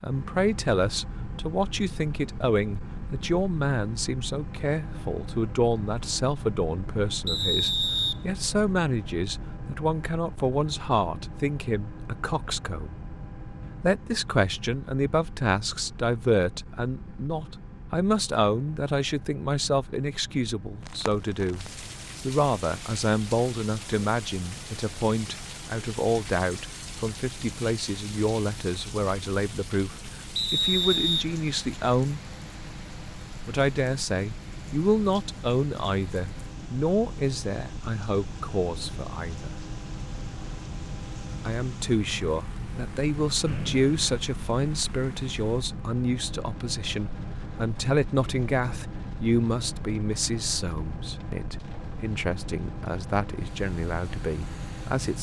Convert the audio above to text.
And pray tell us to what you think it owing that your man seems so careful to adorn that self-adorned person of his, yet so manages that one cannot for one's heart think him a coxcomb. Let this question and the above tasks divert, and not. I must own that I should think myself inexcusable so to do, the rather as I am bold enough to imagine it a point out of all doubt from 50 places in your letters were I to labour the proof, if you would ingeniously own. But I dare say you will not own either, nor is there, I hope, cause for either. I am too sure that they will subdue such a fine spirit as yours, unused to opposition, and tell it not in Gath, you must be Mrs. Soames. It, interesting as that is generally allowed to be, as it